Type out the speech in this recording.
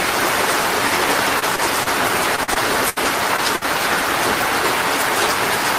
(no speech)